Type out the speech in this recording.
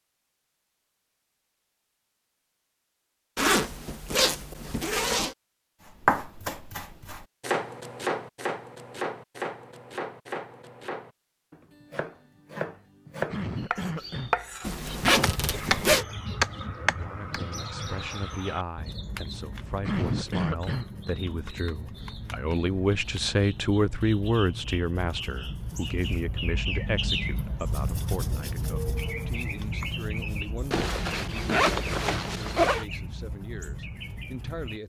Of the eye, and so frightful a smile that he withdrew. I only wish to say 2 or 3 words to your master, who gave me a commission to execute about a fortnight ago. In securing only one case of 7 years, entirely at